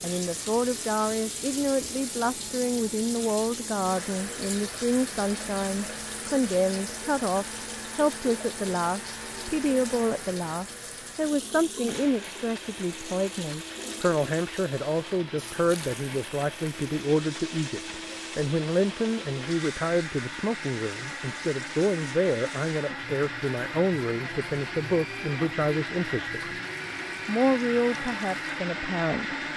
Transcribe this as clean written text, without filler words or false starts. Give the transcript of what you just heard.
and in the thought of Darius ignorantly blustering within the walled garden in the spring sunshine, condemned, cut off, helpless at the last, pitiable at the last, there was something inexpressibly poignant. Colonel Hampshire had also just heard that he was likely to be ordered to Egypt, and when Linton and he retired to the smoking room, instead of going there, I went upstairs to my own room to finish a book in which I was interested. More real, perhaps, than apparent,